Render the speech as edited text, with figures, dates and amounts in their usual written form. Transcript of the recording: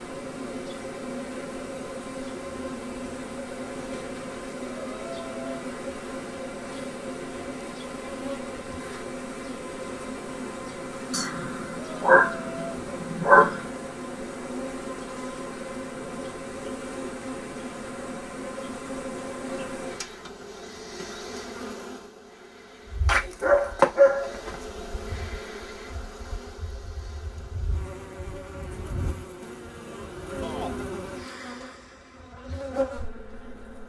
(no speech)